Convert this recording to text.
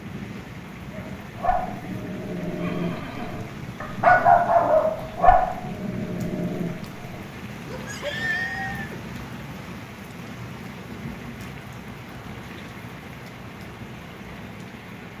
(no speech)